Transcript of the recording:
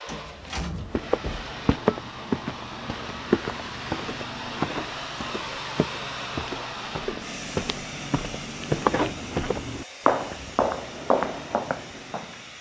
(no speech)